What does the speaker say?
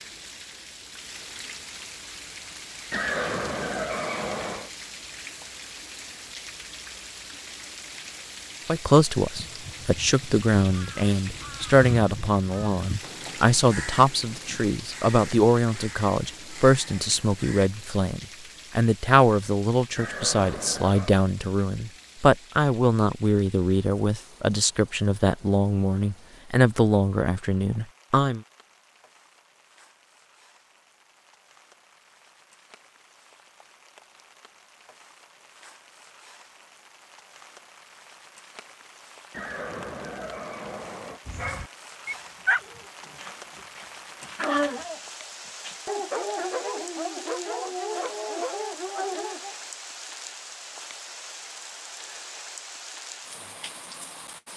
Quite close to us, that shook the ground, and, starting out upon the lawn, I saw the tops of the trees about the Oriental College burst into smoky red flame, and the tower of the little church beside it slide down into ruin. But I will not weary the reader with a description of that long morning, and of the longer afternoon.